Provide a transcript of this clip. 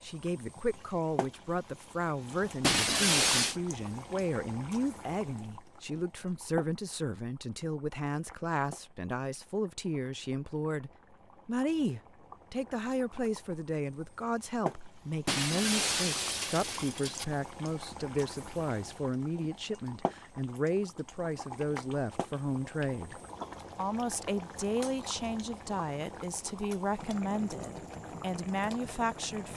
She gave the quick call which brought the Frau Wirthin to the scene of confusion, where, in mute agony, she looked from servant to servant until, with hands clasped and eyes full of tears, she implored, "Marie, take the higher place for the day, and with God's help, make no mistake." Shopkeepers packed most of their supplies for immediate shipment and raised the price of those left for home trade. Almost a daily change of diet is to be recommended, and manufactured